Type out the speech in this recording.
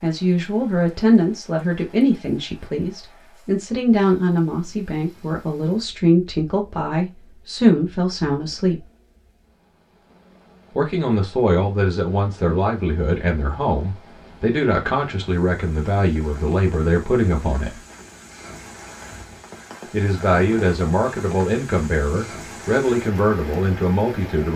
As usual, her attendants let her do anything she pleased, and sitting down on a mossy bank where a little stream tinkled by, soon fell sound asleep. Working on the soil that is at once their livelihood and their home, they do not consciously reckon the value of the labor they are putting upon it. It is valued as a marketable income bearer, readily convertible into a multitude of